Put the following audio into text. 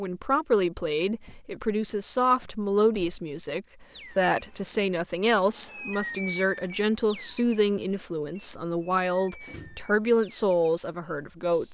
When properly played, it produces soft, melodious music that, to say nothing else, must exert a gentle, soothing influence on the wild, turbulent souls of a herd of goats.